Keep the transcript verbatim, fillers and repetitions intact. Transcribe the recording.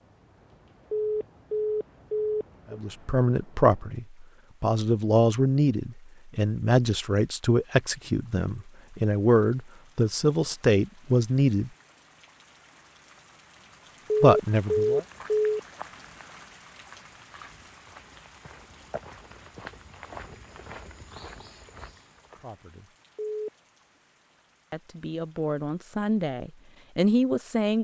Established permanent property. Positive laws were needed, and magistrates to execute them. In a word, the civil state was needed. But nevertheless, property. Had to be aboard on Sunday, and he was saying